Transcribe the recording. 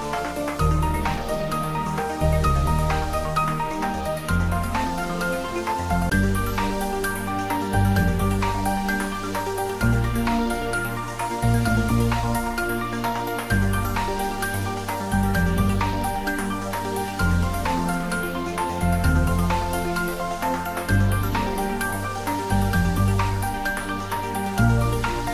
(no speech)